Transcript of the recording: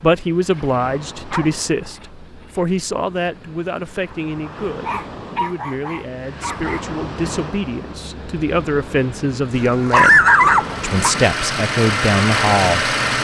But he was obliged to desist, for he saw that, without effecting any good, he would merely add spiritual disobedience to the other offenses of the young man. When steps echoed down the hall,